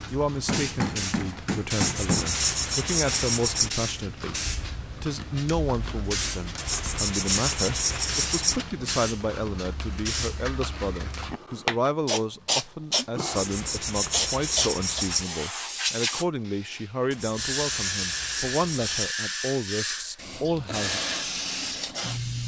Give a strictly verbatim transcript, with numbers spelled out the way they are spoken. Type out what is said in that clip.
"You are mistaken indeed," returned Helena, looking at her most compassionately. "It is no untrue then. Come to the matter, it was quickly decided by Eleanor to be her eldest brother, whose arrival was often as sudden, if not quite so unseasonable, and accordingly she hurried down to welcome him. For one letter, at all risks, all hazards.